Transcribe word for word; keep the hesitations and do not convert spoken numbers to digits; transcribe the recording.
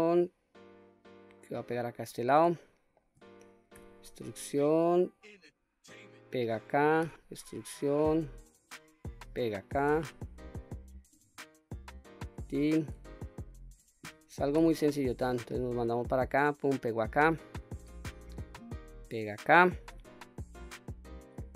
Que va a pegar acá a este lado. Destrucción. Pega acá. Destrucción. Pega acá. Y es algo muy sencillo tanto. Entonces nos mandamos para acá. Pum, pego acá. Pega acá.